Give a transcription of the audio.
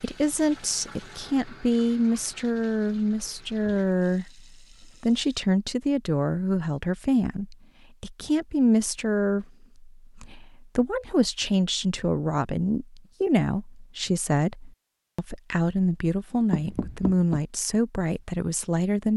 It isn't. It can't be Mr. Then she turned to the adorer who held her fan. It can't be Mr. The one who was changed into a robin, you know, she said. Out in the beautiful night with the moonlight so bright that it was lighter than